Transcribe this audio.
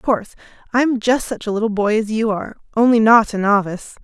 course, I'm just such a little boy as you are, only not a novice.